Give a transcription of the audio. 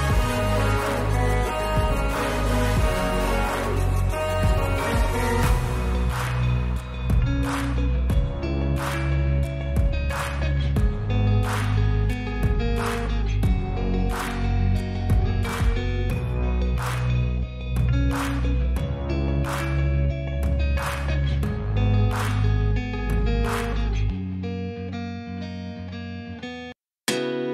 (no speech)